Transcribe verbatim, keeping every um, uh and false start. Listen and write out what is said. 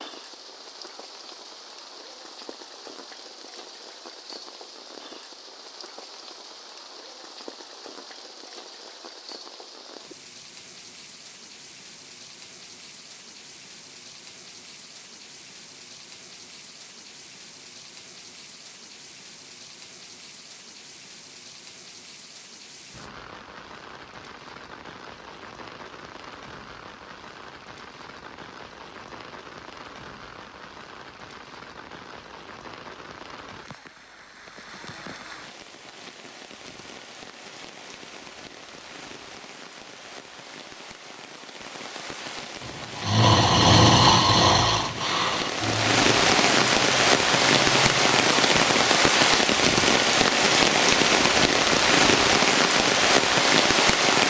(no speech)